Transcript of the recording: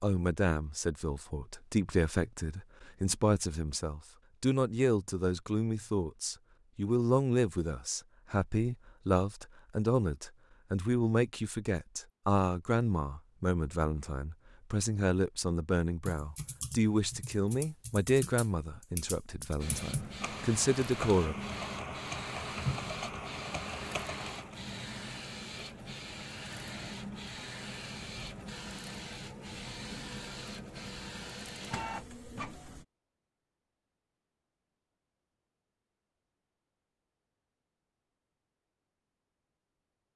"Oh, madame," said Villefort, deeply affected, in spite of himself, "do not yield to those gloomy thoughts. You will long live with us, happy, loved, and honored, and we will make you forget." "Ah, Grandma," murmured Valentine, pressing her lips on the burning brow, "do you wish to kill me?" "My dear grandmother," interrupted Valentine, "consider decorum.